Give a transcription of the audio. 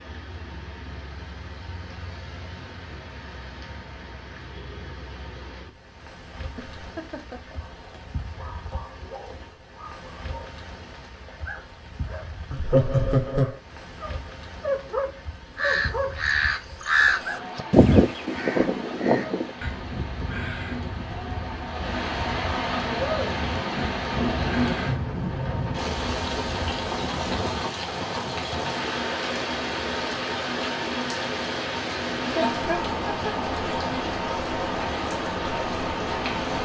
(no speech)